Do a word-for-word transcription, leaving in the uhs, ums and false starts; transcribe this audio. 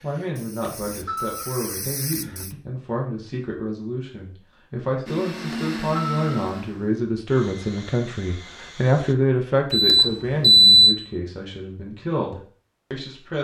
Wyman would not budge a step forward, then mutiny, and formed a secret resolution. If I still insisted upon going on to raise a disturbance in the country, and after they had effected it to abandon me, in which case I should have been killed. Gracious President,